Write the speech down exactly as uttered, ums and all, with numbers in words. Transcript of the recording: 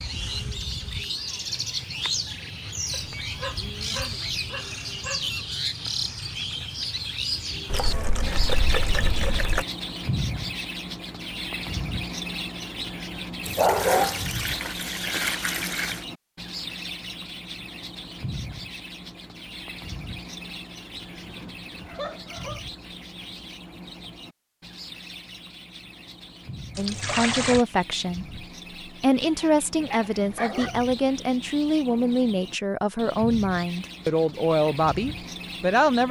Conjugal affection. An interesting evidence of the elegant and truly womanly nature of her own mind. Good old oil, Bobby, but I'll never